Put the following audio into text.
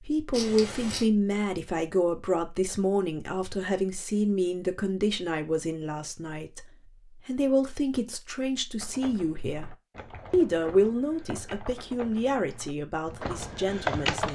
People will think me mad if I go abroad this morning after having seen me in the condition I was in last night, and they will think it strange to see you here. The reader will notice a peculiarity about this gentleman's name.